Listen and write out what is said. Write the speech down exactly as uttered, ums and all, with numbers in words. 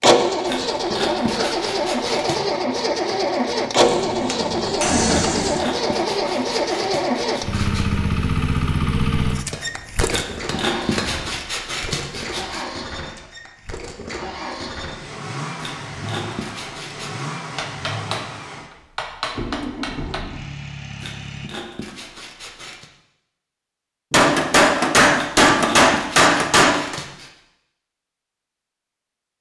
(no speech)